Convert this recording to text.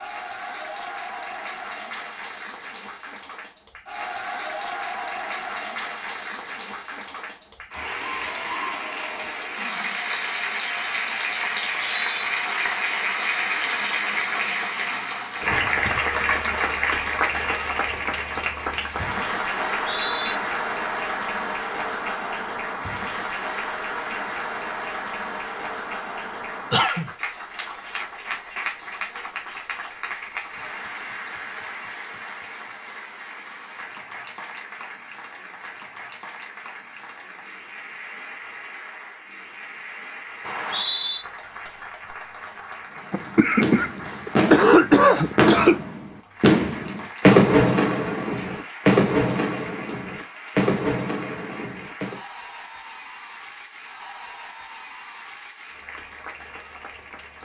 (no speech)